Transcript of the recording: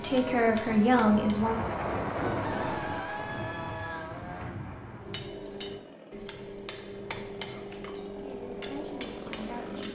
Take care of her young is one. His pension is going Dutch.